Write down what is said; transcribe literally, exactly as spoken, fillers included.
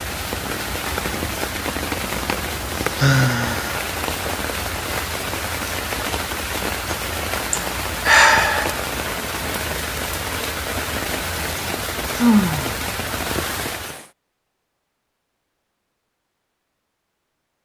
(no speech)